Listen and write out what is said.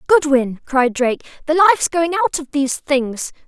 "Goodwin," cried Drake, "the life's going out of these things.